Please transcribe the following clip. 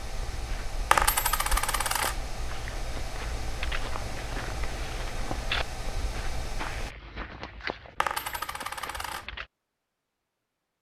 (no speech)